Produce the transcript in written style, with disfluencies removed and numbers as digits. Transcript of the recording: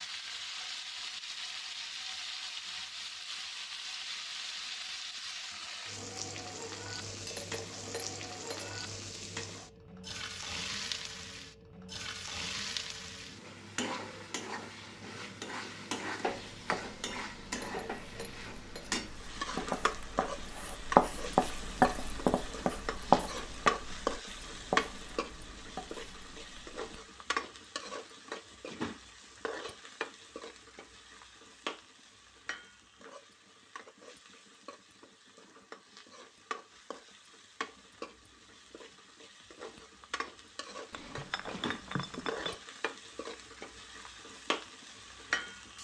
(no speech)